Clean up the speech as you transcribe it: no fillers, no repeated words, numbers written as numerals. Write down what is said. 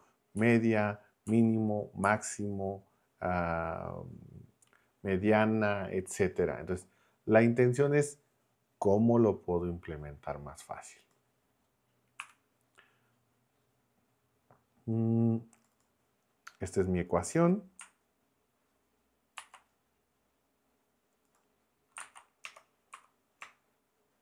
media, mínimo, máximo, mediana, etc. Entonces, la intención es cómo lo puedo implementar más fácil. Esta es mi ecuación.